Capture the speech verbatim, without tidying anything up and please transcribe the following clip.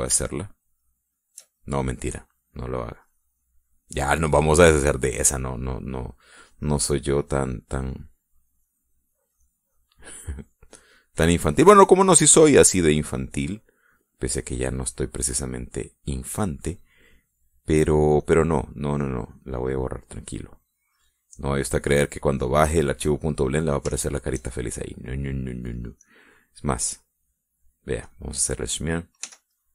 hacerla. No, mentira, no lo haga. Ya nos vamos a deshacer de esa, no, no, no, no soy yo tan, tan, tan infantil. Bueno, como no, si soy así de infantil, pese a que ya no estoy precisamente infante, pero, pero no, no, no, no, la voy a borrar, tranquilo. No vaya usted a creer que cuando baje el archivo .blend le va a aparecer la carita feliz ahí. No, no, no, no, no. Es más, vea, vamos a hacer el shmear.